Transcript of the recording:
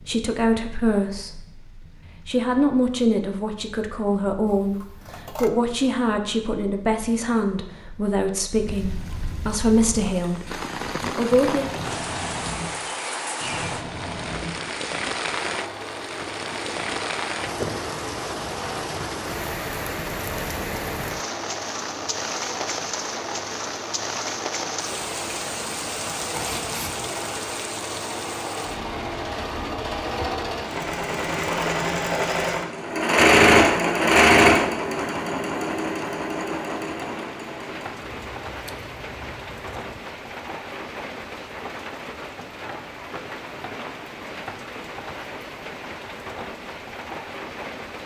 She took out her purse. She had not much in it of what she could call her own, but what she had she put into Bessie's hand without speaking. As for Mr. Hale, although